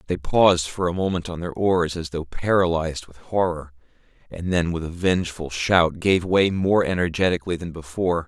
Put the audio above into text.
They paused for a moment on their oars as though paralyzed with horror, and then with a vengeful shout gave way more energetically than before.